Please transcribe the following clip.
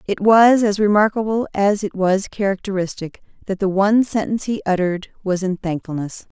It was as remarkable as it was characteristic that the one sentence he uttered was in thankfulness.